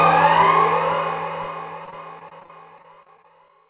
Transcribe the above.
(no speech)